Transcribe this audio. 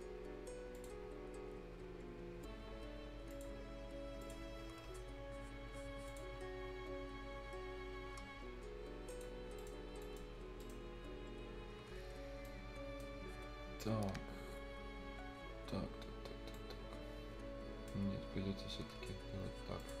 Так. Мне придется все-таки делать так.